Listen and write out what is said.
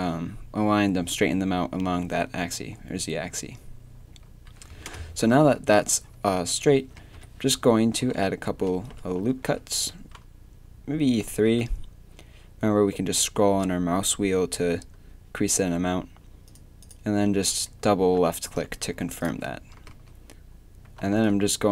align them, straighten them out along that axis, or z-axis. So now that that's straight, I'm just going to add a couple of loop cuts, maybe 3. Remember, we can just scroll on our mouse wheel to increase that amount, and then just double left click to confirm that. And then I'm just going